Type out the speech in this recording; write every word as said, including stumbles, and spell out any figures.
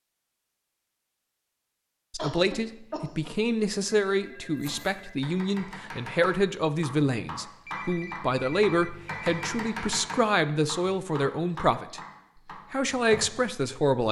Ablated, it became necessary to respect the union and heritage of these villeins, who, by their labor, had truly prescribed the soil for their own profit. How shall I express this horrible